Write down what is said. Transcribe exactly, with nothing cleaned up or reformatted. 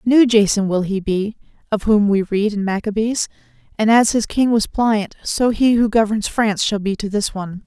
New Jason will he be, of whom we read in Maccabees, and as his king was pliant, so he who governs France shall be to this one.